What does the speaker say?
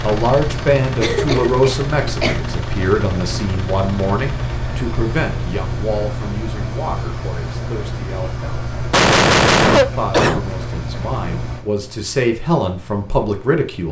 A large band of Tularosa Mexicans appeared on the scene one morning to prevent young Wall from using water for his thirsty alfalfa. The thought uppermost in his mind was to save Helen from public ridicule